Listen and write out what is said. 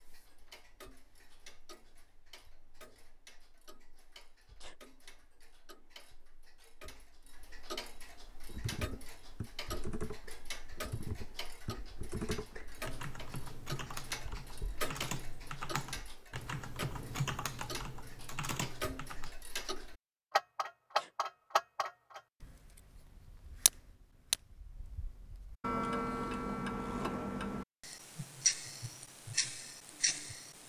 (no speech)